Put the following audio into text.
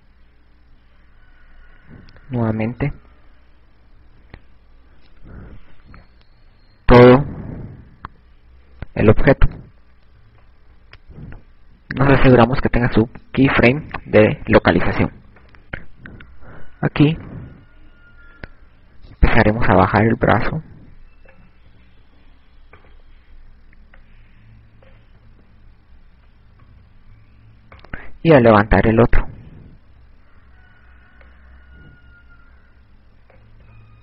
Nuevamente. Todo el objeto. Nos aseguramos que tenga su keyframe de localización. Aquí empezaremos a bajar el brazo. Y a levantar el otro.